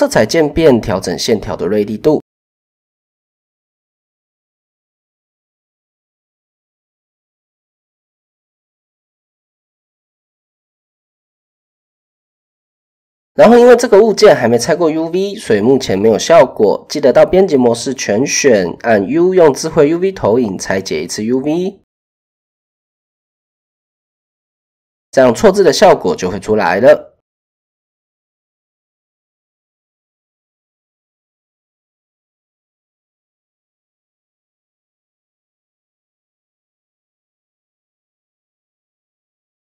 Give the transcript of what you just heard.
色彩渐变，调整线条的锐利度。然后因为这个物件还没拆过 UV， 所以目前没有效果。记得到编辑模式全选，按 U 用智慧 UV 投影拆解一次 UV， 这样错字的效果就会出来了。